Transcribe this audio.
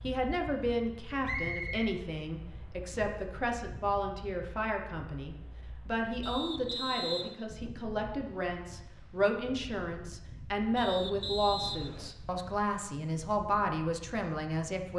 He had never been captain of anything except the Crescent Volunteer Fire Company, but he owned the title because he collected rents, wrote insurance, and meddled with lawsuits. He was glassy, and his whole body was trembling as if